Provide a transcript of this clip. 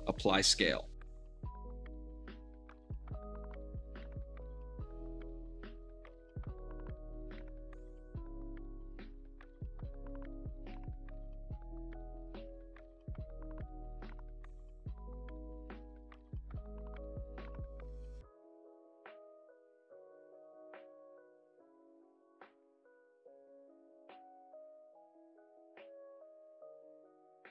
apply scale.